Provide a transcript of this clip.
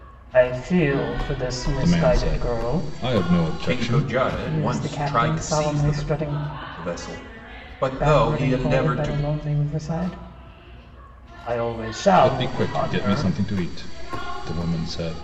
I feel for this misguided girl. I have no objection. King Kojata once tried to seize the vessel, but though he endeavored to... I always shall. But be quick, get me something to eat, the woman said.